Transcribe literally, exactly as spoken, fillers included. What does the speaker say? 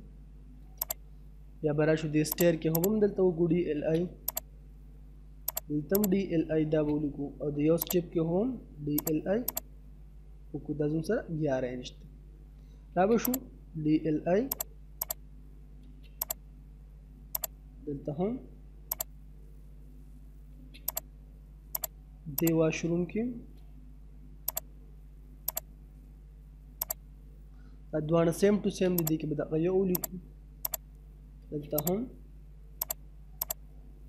یا براشو دې سټیر کې هم دلته وګو ډي ال آی دلته هم ډي ال آی دا ولیکو او د یو سټیپ کې هم ډي ال آی وکړو دا زموږ سره ګیاره انچ دی را به شو ډي ال آی دلته هم دې واشروم کې دا دواړه سیم ټو سیم دي دې کې به دغه یو ولیکو دلته هم